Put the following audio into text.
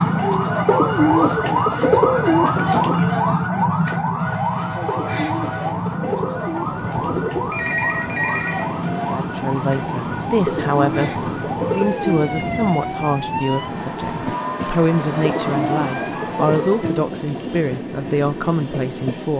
Web translator. This, however, seems to us a somewhat harsh view of the subject. Poems of nature and life are as orthodox in spirit as they are commonplace in form.